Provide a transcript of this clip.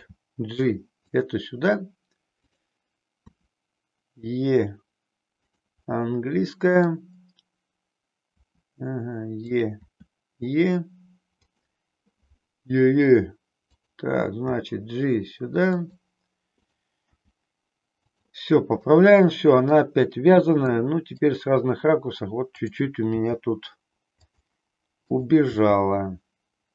G это сюда. E английская. Ага, E. Так, значит, G сюда. Все, поправляем, все, она опять вязаная. Ну, теперь с разных ракурсов. Вот чуть-чуть у меня тут убежала.